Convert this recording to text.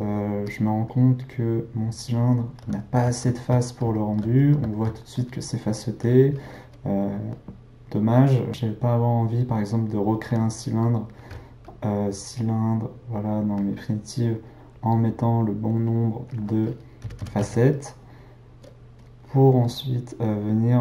je me rends compte que mon cylindre n'a pas assez de face pour le rendu. On voit tout de suite que c'est faceté. Dommage, je n'avais pas avoir envie par exemple de recréer un cylindre, voilà, dans mes primitives en mettant le bon nombre de facettes pour ensuite venir